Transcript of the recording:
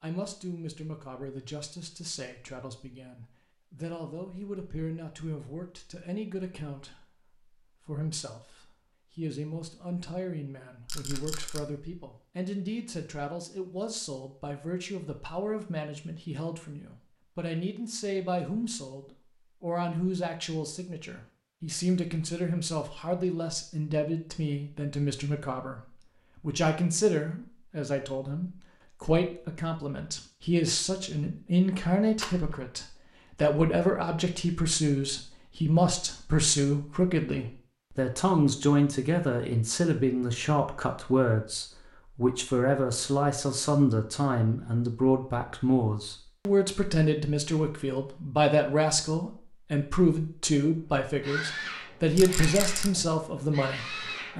I must do Mr. Micawber the justice to say, Traddles began, that although he would appear not to have worked to any good account for himself, he is a most untiring man when he works for other people. And indeed, said Traddles, it was sold by virtue of the power of management he held from you. But I needn't say by whom sold, or on whose actual signature. He seemed to consider himself hardly less indebted to me than to Mr. Micawber, which I consider, as I told him, quite a compliment. He is such an incarnate hypocrite that whatever object he pursues, he must pursue crookedly. Their tongues joined together in syllabing the sharp-cut words, which forever slice asunder time and the broad-backed moors. Words pretended to Mr. Wickfield by that rascal, and proved, too, by figures, that he had possessed himself of the money,